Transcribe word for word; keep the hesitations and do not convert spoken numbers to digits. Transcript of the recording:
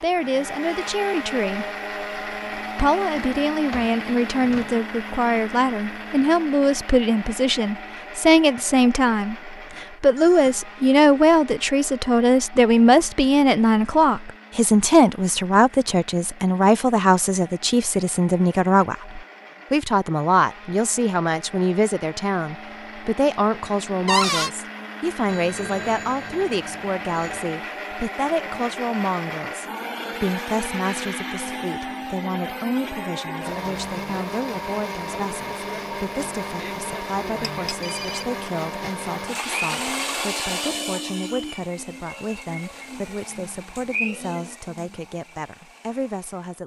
There it is, under the cherry tree. Paula obediently ran and returned with the required ladder, and helped Louis put it in position, saying at the same time, "But Louis, you know well that Teresa told us that we must be in at nine o'clock. His intent was to rob the churches and rifle the houses of the chief citizens of Nicaragua. We've taught them a lot. You'll see how much when you visit their town. But they aren't cultural mongrels. You find races like that all through the explored galaxy. Pathetic cultural mongrels. Being thus masters of this fleet, they wanted only provisions, of which they found little aboard those vessels, but this defect was supplied by the horses which they killed and salted the salt, which by good fortune the woodcutters had brought with them, with which they supported themselves till they could get better. Every vessel has at